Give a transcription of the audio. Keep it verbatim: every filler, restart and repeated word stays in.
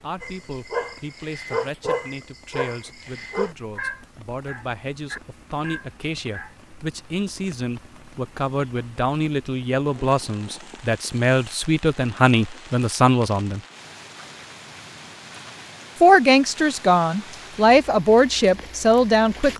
Our people replaced the wretched native trails with good roads bordered by hedges of thorny acacia, which in season were covered with downy little yellow blossoms that smelled sweeter than honey when the sun was on them. Four gangsters gone, life aboard ship settled down quickly.